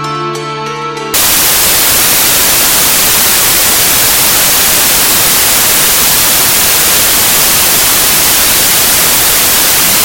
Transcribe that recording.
(no speech)